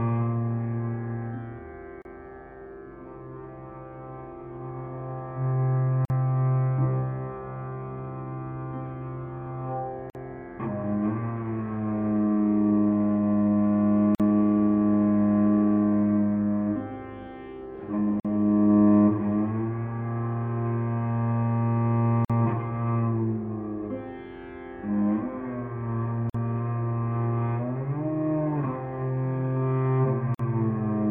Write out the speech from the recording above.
(no speech)